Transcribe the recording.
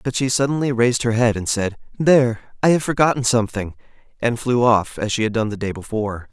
but she suddenly raised her head and said, "There, I have forgotten something," and flew off as she had done the day before.